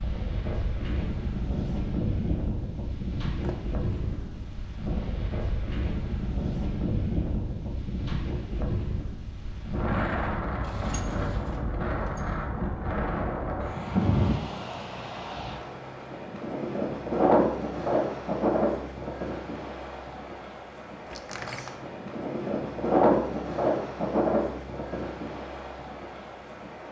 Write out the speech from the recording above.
(no speech)